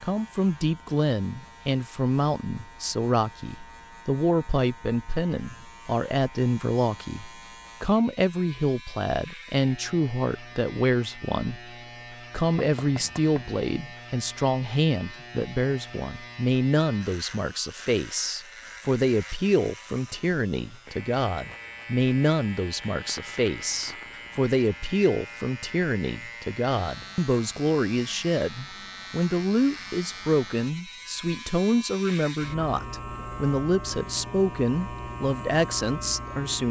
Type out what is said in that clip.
come from deep glen and from mountain so rocky. The warpipe and pennon are at Inverlochie. Come every hill plaid and true heart that wears one. Come every steel blade and strong hand that bears one. May none those marks efface, for they appeal from tyranny to God. May none those marks efface, for they appeal from tyranny to God. Rainbow's glory is shed. When the lute is broken, sweet tones are remembered not. When the lips have spoken, loved accents are soon